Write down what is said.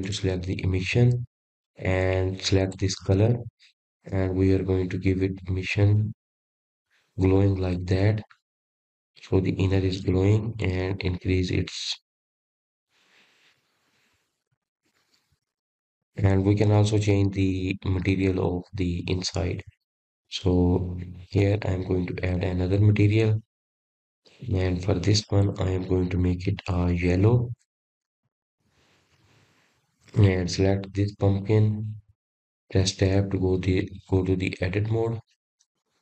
to select the emission and select this color, and we are going to give it emission glowing like that, so the inner is glowing, and increase its, and we can also change the material of the inside. So here I am going to add another material, and for this one I am going to make it yellow, and select this pumpkin, press tab to go to the edit mode,